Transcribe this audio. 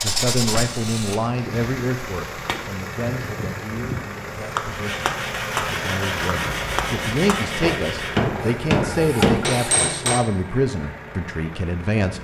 The 7 riflemen lined every earthwork from the tent to the view If the Yankees take us, they can't say that they captured a slovenly prisoner. Infantry can advance